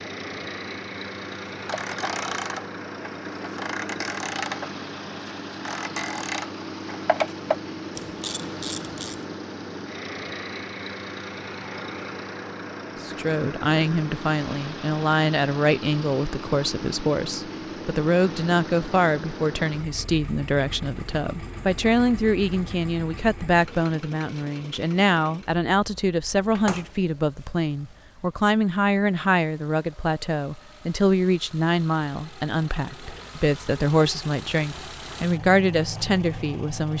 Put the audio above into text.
Strode, eyeing him defiantly, in a line at a right angle with the course of his horse. But the rogue did not go far before turning his steed in the direction of the tub. By trailing through Egan Canyon, we cut the backbone of the mountain range, and now, at an altitude of several hundred feet above the plain, were climbing higher and higher the rugged plateau, until we reached 9 Mile, and unpacked bits that their horses might drink, and regarded as tenderfeet with some